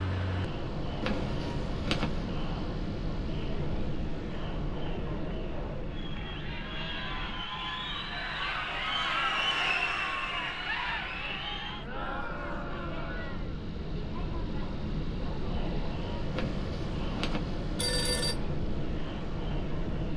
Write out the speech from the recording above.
(no speech)